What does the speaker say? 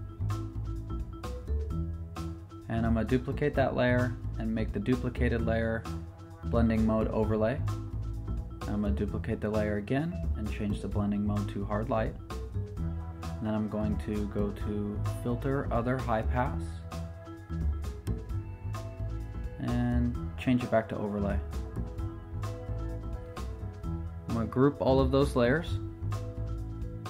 And I'm going to duplicate that layer and make the duplicated layer blending mode overlay. I'm going to duplicate the layer again and change the blending mode to hard light. And then I'm going to go to filter other high pass and change it back to overlay. I'm going to group all of those layers